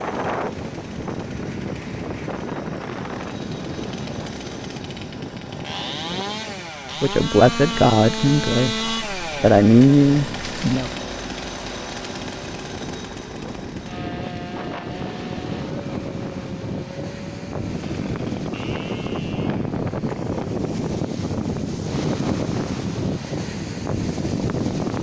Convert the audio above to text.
which a blessed God can give. But I mean you, no.